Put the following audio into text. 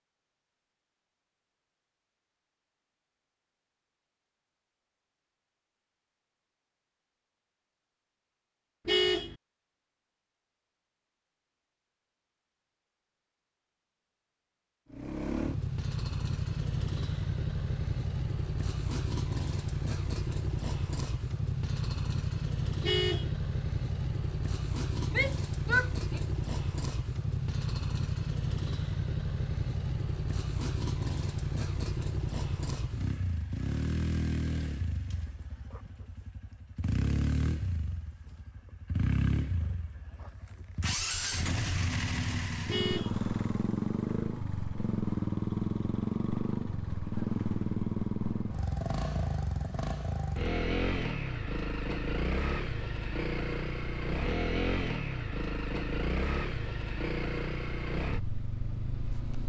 (no speech)